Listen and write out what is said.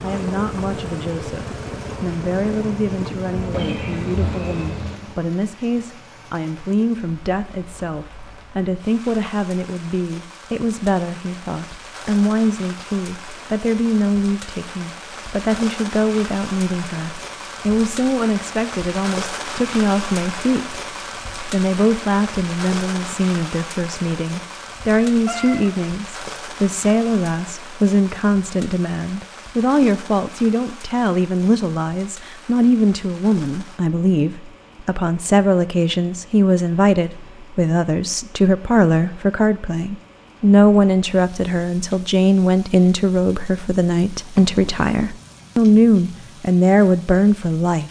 I am not much of a Joseph, and am very little given to running away from a beautiful woman, but in this case, I am fleeing from death itself, and to think what a heaven it would be. It was better, he thought, and wisely too, that there be no leave-taking, but that he should go without meeting her. It was so unexpected it almost took me off my feet. Then they both laughed in remembering the scene of their first meeting. During these 2 evenings, the sailoress was in constant demand. With all your faults, you don't tell even little lies, not even to a woman, I believe. Upon several occasions he was invited, with others, to her parlor for card-playing. No one interrupted her until Jane went in to robe her for the night and to retire. Till noon, and there would burn for life